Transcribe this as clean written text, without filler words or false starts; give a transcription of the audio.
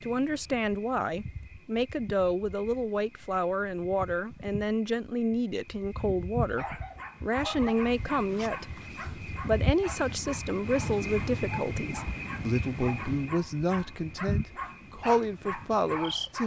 To understand why, make a dough with a little white flour and water and then gently knead it in cold water. Rationing may come yet, but any such system bristles with difficulties. Little Boy Blue was not content, calling for followers still